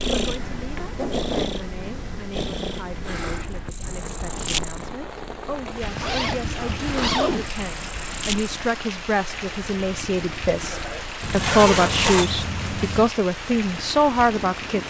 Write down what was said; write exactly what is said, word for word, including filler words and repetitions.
We're going to leave it. I'm Renee, unable to hide her emotion at this unexpected announcement. "Oh yes, oh yes, I do indeed attend." And he struck his breast with his emaciated fist. "I thought about shoes, because they were thinking so hard about Kit